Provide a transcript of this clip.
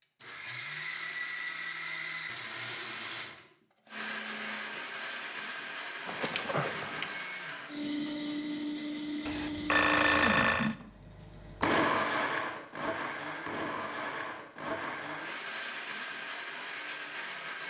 (no speech)